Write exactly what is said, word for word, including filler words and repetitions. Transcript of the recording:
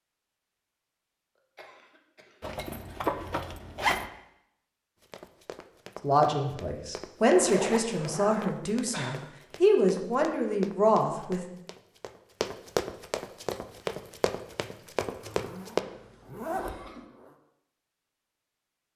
Lodging place. When Sir Tristram saw her do so, he was wonderly wroth with